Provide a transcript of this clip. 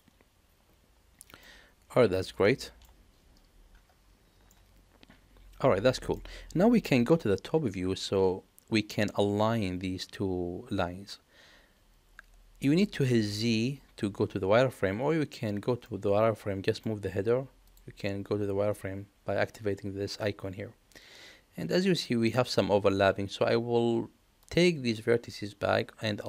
Alright, that's great. Alright, that's cool. Now we can go to the top view so we can align these two lines. You need to hit Z to go to the wireframe, or you can go to the wireframe, just move the header. You can go to the wireframe by activating this icon here. And as you see, we have some overlapping, so I will take these vertices back and